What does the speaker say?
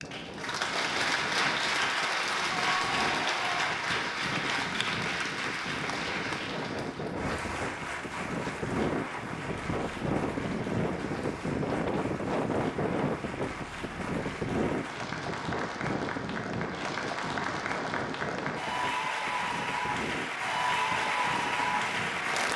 (no speech)